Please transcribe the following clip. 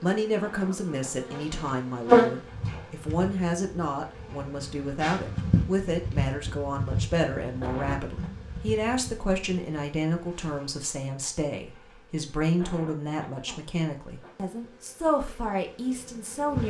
Money never comes amiss at any time, my lord. If one has it not, one must do without it. With it, matters go on much better and more rapidly. He had asked the question in identical terms of Sam Stay. His brain told him that much mechanically. So far east and so near